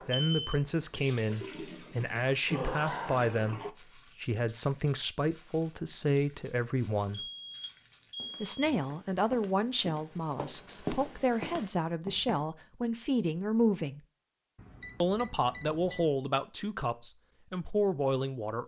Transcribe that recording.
Then the princess came in, and as she passed by them, she had something spiteful to say to every one. The snail and other one-shelled mollusks poke their heads out of the shell when feeding or moving. Fill in a pot that will hold about 2 cups and pour boiling water